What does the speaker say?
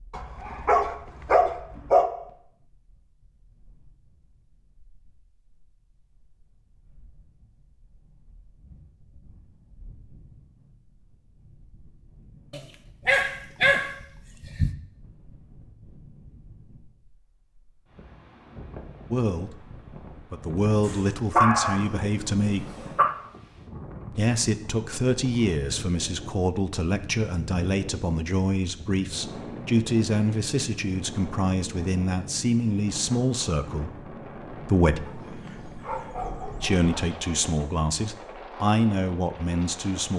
World, but the world little thinks how you behave to me. Yes, it took 30 years for Mrs. Caudle to lecture and dilate upon the joys, griefs, duties and vicissitudes comprised within that seemingly small circle, the wedding. She only take 2 small glasses. I know what men's 2 small